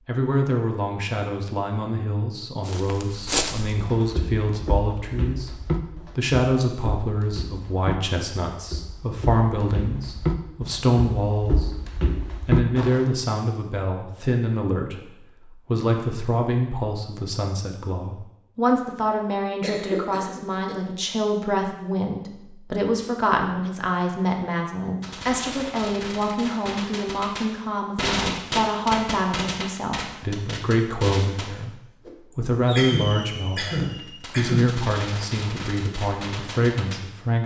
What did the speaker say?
Everywhere there were long shadows lying on the hills, on the roads, on the enclosed fields of olive trees. The shadows of poplars, of wide chestnuts, of farm buildings, of stone walls, and in midair the sound of a bell, thin and alert, was like the throbbing pulse of the sunset glow. Once the thought of Marian drifted across his mind like a chill breath of wind, but it was forgotten when his eyes met Madeleine's. Esterbrook Elliott, walking home through the mocking calm of night, fought a hard battle with himself. By great coils of hair, with a rather large mouth, whose mere parting seemed to breathe upon you the fragrance of frankincense.